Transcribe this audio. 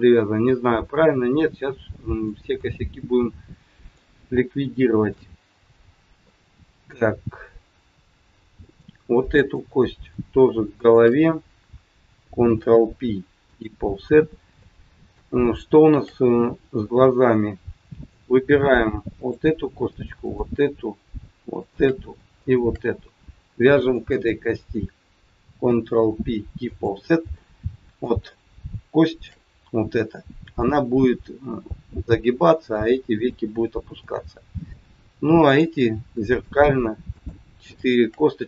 привязан. Не знаю, правильно, нет. Сейчас все косяки будем ликвидировать. Так. Вот эту кость тоже к голове. Ctrl-P и Offset. Что у нас с глазами? Выбираем вот эту косточку, вот эту и вот эту. Вяжем к этой кости. Ctrl-P и Offset. Вот кость, вот эта, она будет загибаться, а эти веки будут опускаться. Ну а эти зеркально 4 косточки